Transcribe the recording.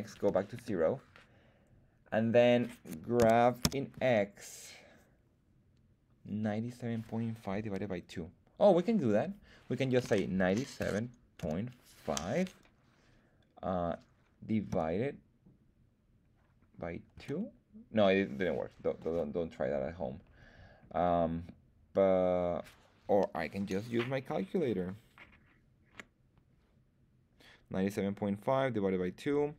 x go back to 0. And then graph in x 97.5 divided by 2. Oh, we can do that. We can just say 97.5 divided by 2. No, it didn't work. Don't try that at home. Or I can just use my calculator. 97.5 divided by 2.